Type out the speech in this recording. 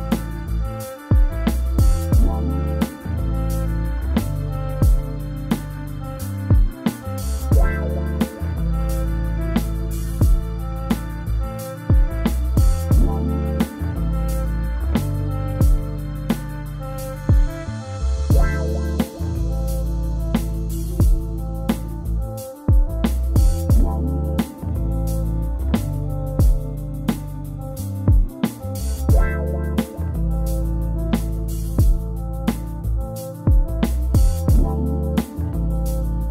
(no speech)